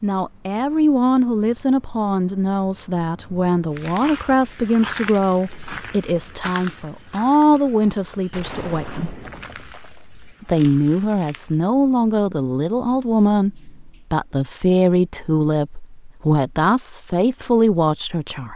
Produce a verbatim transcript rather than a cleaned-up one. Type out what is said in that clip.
Now everyone who lives in a pond knows that when the watercress begins to grow, it is time for all the winter sleepers to awaken. They knew her as no longer the little old woman, but the fairy Tulip, who had thus faithfully watched her charge.